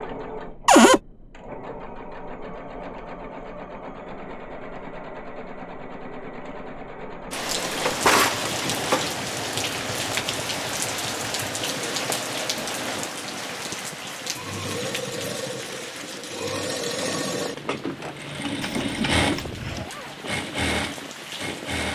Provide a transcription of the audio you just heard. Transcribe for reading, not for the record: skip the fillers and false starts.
(no speech)